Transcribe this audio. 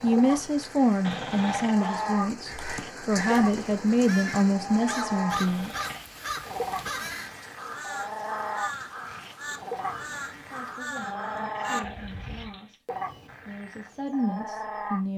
You miss his form and the sound of his voice, for habit had made them almost necessary to you. There is a suddenness in the